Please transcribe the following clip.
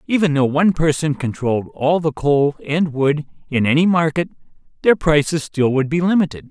Even though one person controlled all the coal and wood in any market, their prices still would be limited.